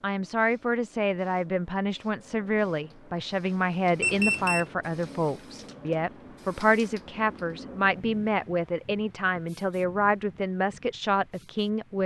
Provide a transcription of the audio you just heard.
I am sorry for to say that I have been punished once severely by shoving my head in the fire for other folks. Yet, for parties of Kaffirs might be met with at any time until they arrived within musket shot of King William.